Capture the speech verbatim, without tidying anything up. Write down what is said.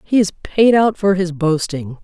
He is paid out for his boasting.